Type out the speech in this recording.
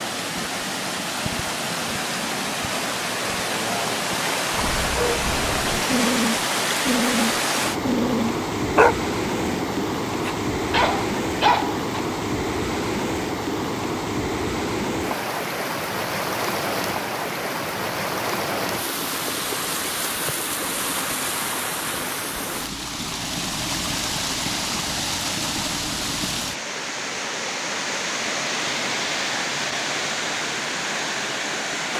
(no speech)